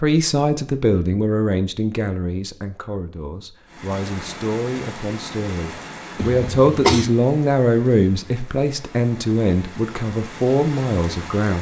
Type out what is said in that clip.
3 sides of the building were arranged in galleries and corridors, rising story upon story. We are told that these long narrow rooms, if placed end to end, would cover 4 miles of ground.